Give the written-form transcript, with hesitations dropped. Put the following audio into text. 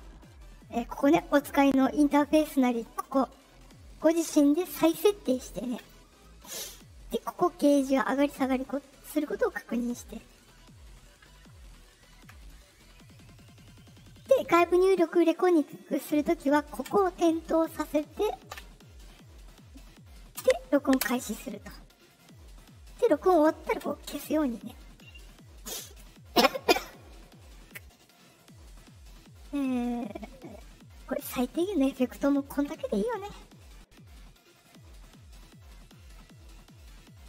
ここね、お使いのインターフェースなり、ここ、ご自身で再設定してね。で、ここゲージが上がり下がりすることを確認して。で、外部入力レコにするときは、ここを点灯させて、で、録音開始すると。で、録音終わったらこう消すようにね。これ最低限のエフェクトもこんだけでいいよね。